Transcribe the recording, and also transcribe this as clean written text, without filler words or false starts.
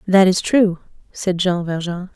"That is true," said Jean Valjean.